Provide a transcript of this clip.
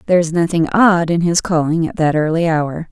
There's nothing odd in his calling at that early hour.